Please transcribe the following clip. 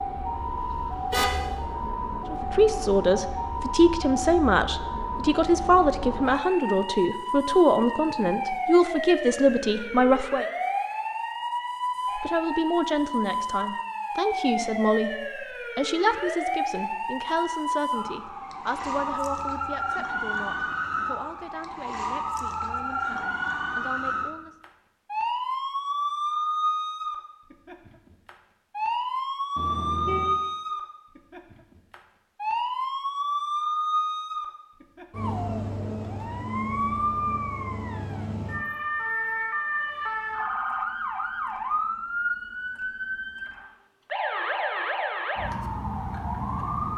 The priest's orders fatigued him so much that he got his father to give him 100 or 2 for a tour on the continent. You will forgive this liberty, my rough way. But I will be more gentle next time. Thank you, said Molly, as she left Mrs. Gibson in careless uncertainty as to whether her offer would be accepted or not. So I'll go down to Amy next week when I'm in town, and I'll make all this...